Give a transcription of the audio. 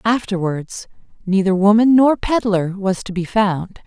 Afterwards, neither woman nor peddler was to be found.